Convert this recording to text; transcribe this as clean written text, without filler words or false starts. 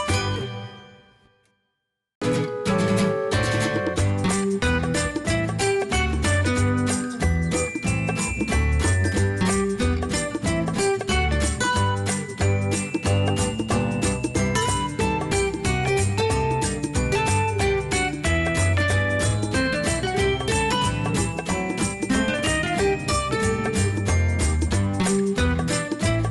(no speech)